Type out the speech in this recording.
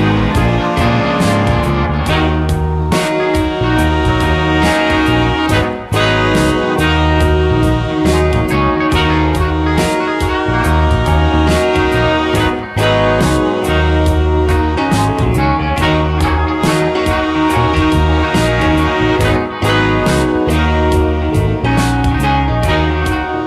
(no speech)